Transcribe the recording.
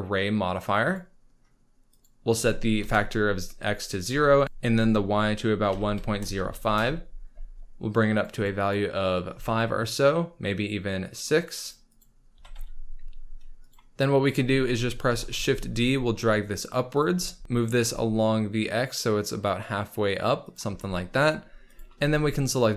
array modifier. We'll set the factor of x to 0 and then the y to about 1.05. We'll bring it up to a value of 5 or so, maybe even 6. Then what we can do is just press Shift D. We'll drag this upwards, move this along the x so it's about halfway up, something like that. And then we can select